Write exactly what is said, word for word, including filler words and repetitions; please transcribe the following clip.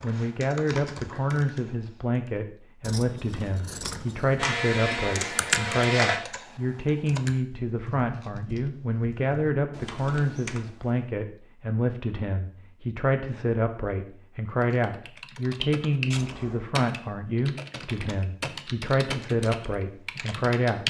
When we gathered up the corners of his blanket and lifted him, he tried to sit upright and cried out, "You're taking me to the front, aren't you?" When we gathered up the corners of his blanket and lifted him, he tried to sit upright and cried out, "You're taking me to the front, aren't you?" To him. He tried to sit upright and cried out,